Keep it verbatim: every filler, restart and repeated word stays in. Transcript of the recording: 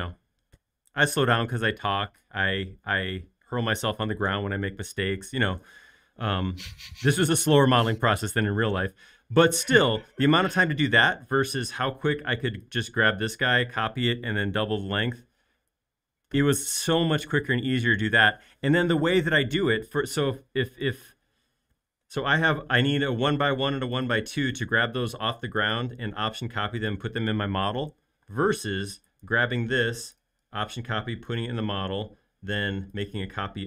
know, I slow down because I talk. I I hurl myself on the ground when I make mistakes. You know, um, this was a slower modeling process than in real life. But still, the amount of time to do that versus how quick I could just grab this guy, copy it, and then double the length. It was so much quicker and easier to do that. And then the way that I do it, for so if if so I have I need a one by one and a one by two to grab those off the ground and option copy them, put them in my model, versus grabbing this, option copy, putting it in the model, then making a copy